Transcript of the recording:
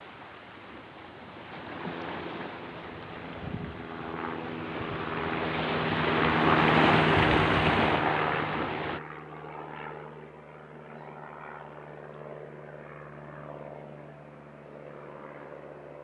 (no speech)